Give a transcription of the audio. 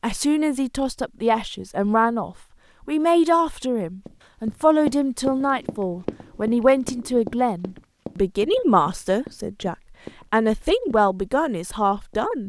As soon as he tossed up the ashes and ran off, we made after him, and followed him till nightfall, when he went into a glen. "Beginning, master," said Jack, "and a thing well begun is half done."